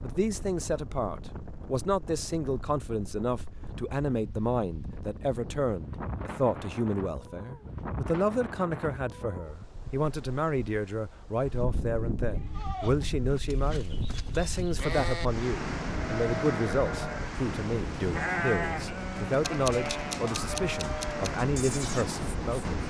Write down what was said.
But these things set apart, was not this single confidence enough to animate the mind that ever turned a thought to human welfare? With the love that Connachar had for her, he wanted to marry Deirdre right off there and then. Will she, nill she marry him? Blessings for that upon you, and may the good results accrue to me, Deirdre Hills, without the knowledge or the suspicion of any living person about him.